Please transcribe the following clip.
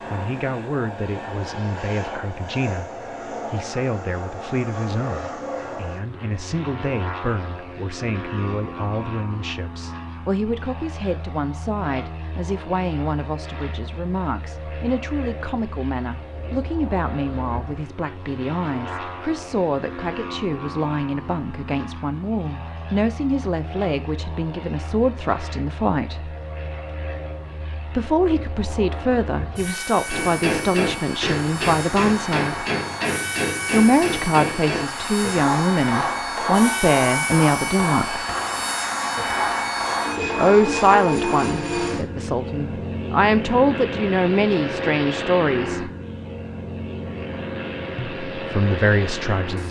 When he got word that it was in the Bay of Carthagena, he sailed there with a fleet of his own, and in a single day burned or sank nearly all the Roman ships. Well, he would cock his head to one side, as if weighing one of Osterbridge's remarks, in a truly comical manner. Looking about meanwhile with his black beady eyes, Chris saw that Claggett Chew was lying in a bunk against one wall, nursing his left leg, which had been given a sword thrust in the fight. Before he could proceed further, he was stopped by the astonishment shown by the barnside. Your marriage card faces 2 young women, one fair and the other dark. "O silent one," said the Sultan, "I am told that you know many strange stories." "From the various tribes of the